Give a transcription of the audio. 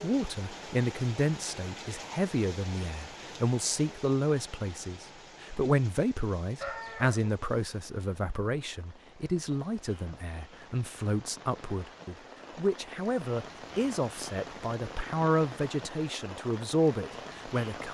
Water in a condensed state is heavier than the air and will seek the lowest places, but when vaporized, as in the process of evaporation, it is lighter than air and floats upward, which, however, is offset by the power of vegetation to absorb it, where the